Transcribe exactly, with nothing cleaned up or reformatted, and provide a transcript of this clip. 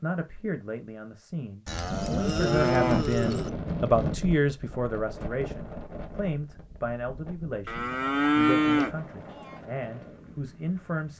not appeared lately on the scene. Claimed for her having been about two years before the Restoration, claimed by an elderly relation who lived in the country, and whose infirm